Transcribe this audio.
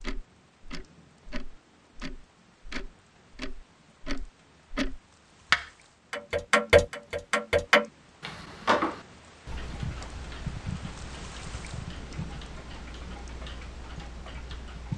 (no speech)